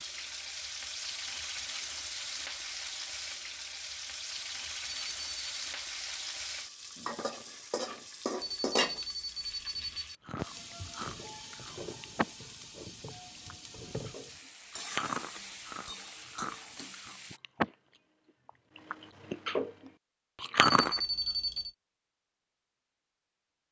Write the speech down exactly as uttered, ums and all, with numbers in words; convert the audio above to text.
(no speech)